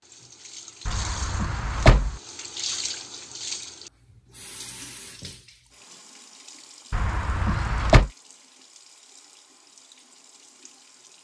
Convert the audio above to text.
(no speech)